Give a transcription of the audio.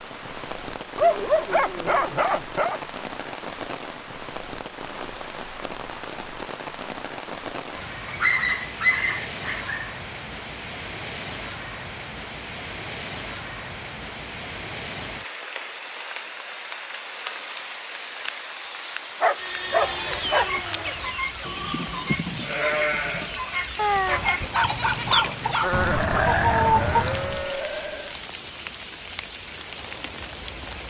(no speech)